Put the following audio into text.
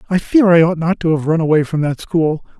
I fear I ought not to have run away from that school